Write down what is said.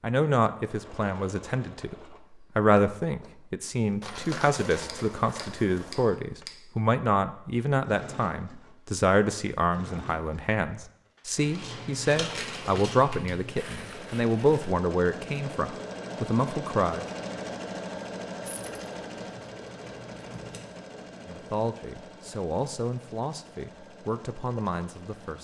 I know not if his plan was attended to. I rather think it seemed too hazardous to the constituted authorities, who might not, even at that time, desire to see arms in Highland hands. "See," he said, "I will drop it near the kitten, and they will both wonder where it came from." With a muffled cry, mythology, so also in philosophy, worked upon the minds of the first